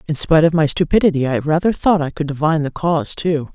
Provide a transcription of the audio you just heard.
In spite of my stupidity, I rather thought I could divine the cause, too.